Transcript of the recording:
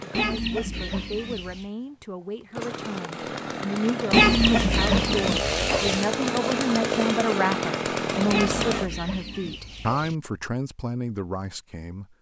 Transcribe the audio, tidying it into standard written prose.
Police whispered that they would remain to await her return, and the new girl was pushed out of doors with nothing over her nightgown but a wrapper, and only slippers on her feet. Time for transplanting the rice came,